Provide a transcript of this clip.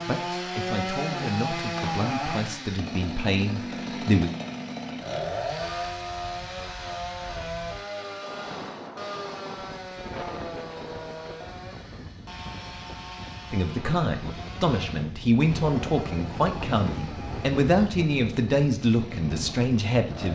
But if I told her not of the bloody price that had been paid, there was of the kind. Astonishment, he went on talking quite calmly, and without any of the dazed look and the strange habit of